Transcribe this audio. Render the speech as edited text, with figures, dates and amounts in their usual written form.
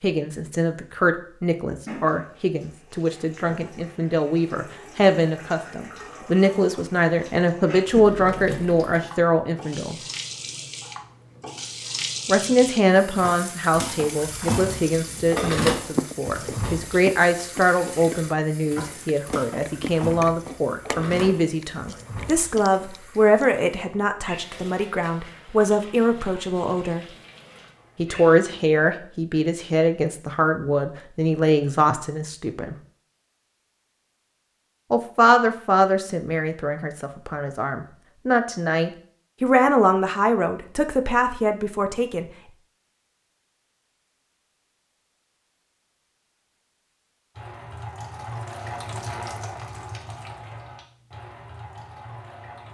Higgins instead of the Kurt Nicholas or Higgins to which the drunken infidel Weaver had been accustomed. But Nicholas was neither an habitual drunkard nor a thorough infidel. Resting his hand upon the house table, Nicholas Higgins stood in the midst of the floor, his great eyes startled open by the news he had heard as he came along the court from many busy tongues. This glove, wherever it had not touched the muddy ground, was of irreproachable odor. He tore his hair, he beat his head against the hard wood, then he lay exhausted and stupid. "Oh, Father, Father," said Mary, throwing herself upon his arm. "Not tonight." He ran along the high road, took the path he had before taken,